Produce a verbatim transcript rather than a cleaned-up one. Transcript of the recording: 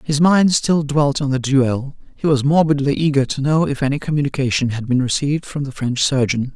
His mind still dwelt on the duel. He was morbidly eager to know if any communication had been received from the French surgeon.